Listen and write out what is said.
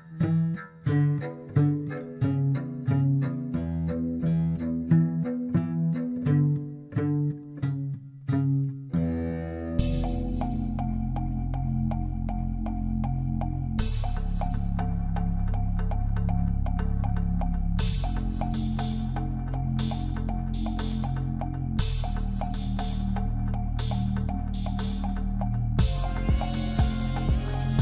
(no speech)